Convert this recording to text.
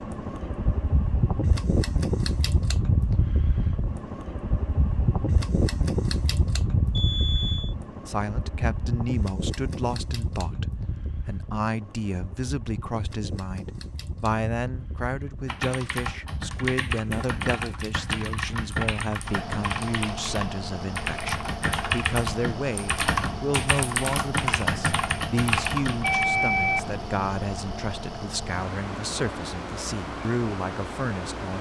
Silent Captain Nemo stood lost in thought. An idea visibly crossed his mind. By then, crowded with jellyfish, squid, and other devilfish, the oceans will have become huge centers of infection, because their waves will no longer possess these huge stomachs that God has entrusted with scouring the surface of the sea. Grew like a furnace